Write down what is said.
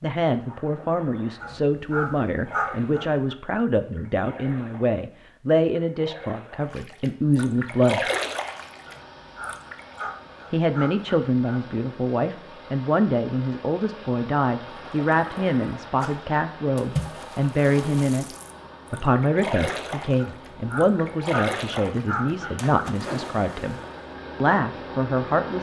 the hand the poor farmer used so to admire, and which I was proud of, no doubt, in my way, lay in a dishcloth covered and oozing with blood. He had many children by his beautiful wife, and one day when his oldest boy died, he wrapped him in a spotted calf robe and buried him in it. Upon my request he came, and one look was enough to show that his niece had not misdescribed him. Laughed, for her heart was